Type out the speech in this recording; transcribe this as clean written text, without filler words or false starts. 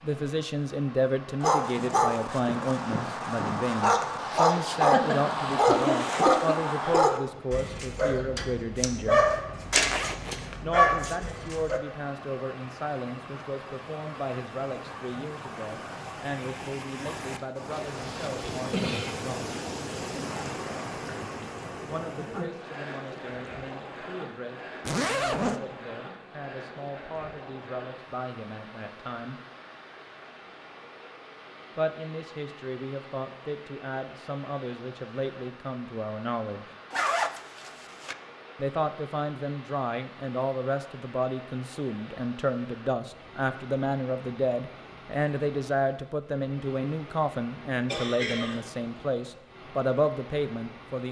The physicians endeavored to mitigate it by applying ointment, but in vain. Some sat without to be cut off, others opposed this course for fear of greater danger. Nor is that cure to be passed over in silence which was performed by his relics 3 years ago, and was told me lately by the brother himself on his throne. One of the priests of the monastery, named Theodred, had a small part of these relics by him at that time. But in this history we have thought fit to add some others which have lately come to our knowledge. They thought to find them dry, and all the rest of the body consumed and turned to dust, after the manner of the dead, and they desired to put them into a new coffin, and to lay them in the same place, but above the pavement, for the